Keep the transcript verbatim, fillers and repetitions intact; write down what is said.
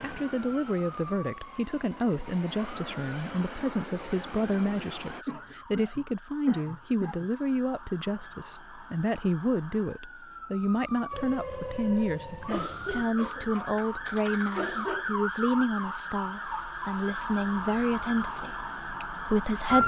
After the delivery of the verdict, he took an oath in the justice room in the presence of his brother magistrates, that if he could find you, he would deliver you up to justice, and that he would do it, though you might not turn up for ten years to come. Turns to an old grey man who was leaning on a staff and listening very attentively, with his head